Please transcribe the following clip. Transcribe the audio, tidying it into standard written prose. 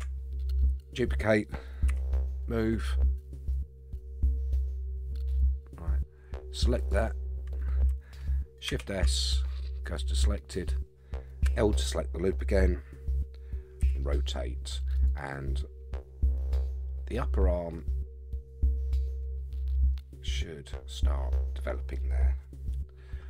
Duplicate, move. Right, select that. Shift S, cursor selected. L to select the loop again. Rotate, and the upper arm should start developing there.